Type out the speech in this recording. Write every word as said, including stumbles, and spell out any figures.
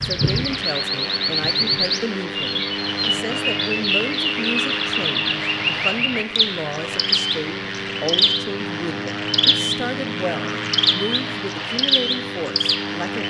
So Damon tells me, and I can quite believe him. He says that when modes of music change, the fundamental laws of the state always change with them. It started well, moved with accumulating force, like a